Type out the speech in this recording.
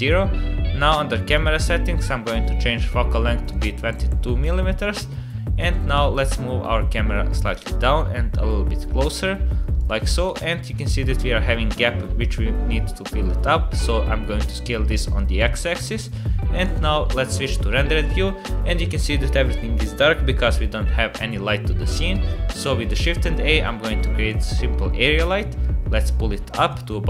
0. Now under camera settings I'm going to change focal length to be 22 mm. And now let's move our camera slightly down and a little bit closer, like so, and you can see that we are having gap which we need to fill it up, so I'm going to scale this on the x-axis. And now let's switch to rendered view, and you can see that everything is dark because we don't have any light to the scene. So with the Shift and A I'm going to create simple area light. Let's pull it up to about